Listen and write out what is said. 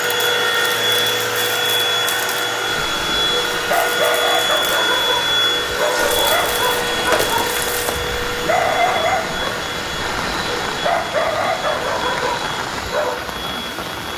(no speech)